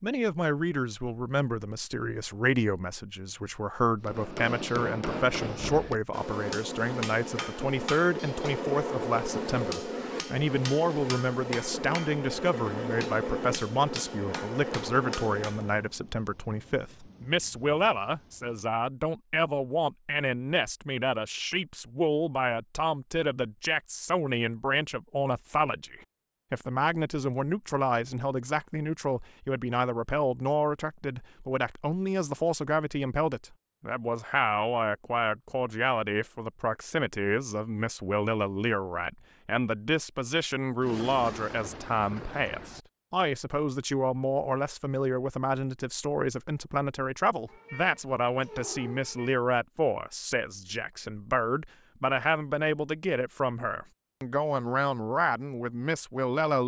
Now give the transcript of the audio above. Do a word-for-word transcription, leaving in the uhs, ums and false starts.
Many of my readers will remember the mysterious radio messages which were heard by both amateur and professional shortwave operators during the nights of the twenty-third and twenty-fourth of last September, and even more will remember the astounding discovery made by Professor Montesquieu of the Lick Observatory on the night of September twenty-fifth. "Miss Willella," says I, "don't ever want any nest made out of sheep's wool by a tomtit of the Jacksonian branch of ornithology. If the magnetism were neutralized and held exactly neutral, it would be neither repelled nor attracted, but would act only as the force of gravity impelled it." That was how I acquired cordiality for the proximities of Miss Willella Learight, and the disposition grew larger as time passed. I suppose that you are more or less familiar with imaginative stories of interplanetary travel. "That's what I went to see Miss Learight for," says Jackson Bird, "but I haven't been able to get it from her." "Going round riding with Miss Willella